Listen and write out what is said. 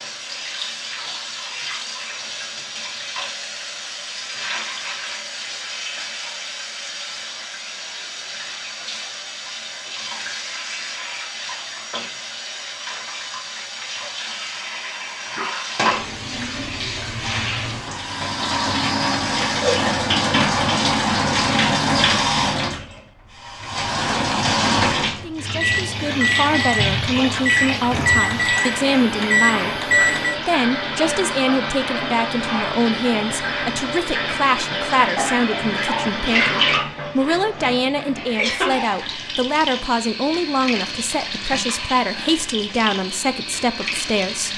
Far better are coming to you from it all the time, examined and admired. Then, just as Anne had taken it back into her own hands, a terrific clash and clatter sounded from the kitchen pantry. Marilla, Diana, and Anne fled out, the latter pausing only long enough to set the precious platter hastily down on the second step of the stairs.